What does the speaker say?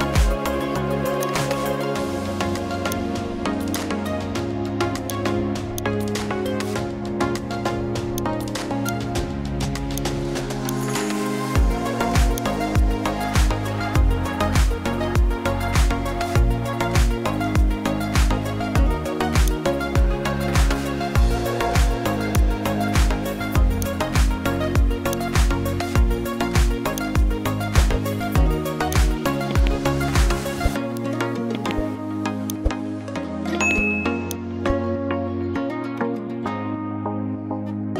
(no speech)